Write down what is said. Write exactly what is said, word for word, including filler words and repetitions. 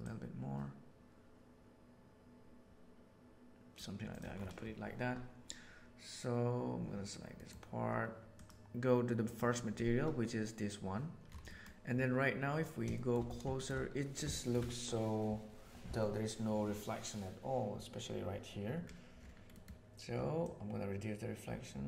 a little bit more, something like that. I'm gonna put it like that. So I'm gonna select this part, go to the first material, which is this one, and then right now if we go closer, it just looks so dull. There is no reflection at all, especially right here. So I'm gonna reduce the reflection